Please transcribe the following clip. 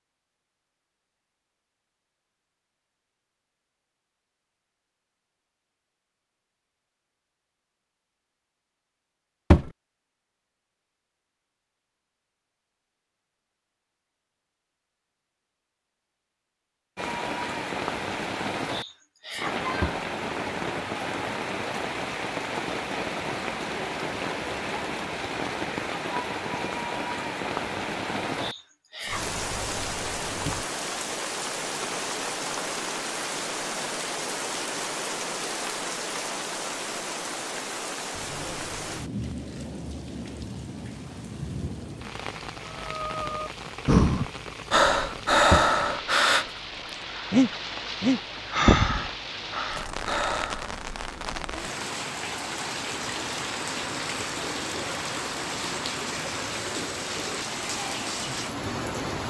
(no speech)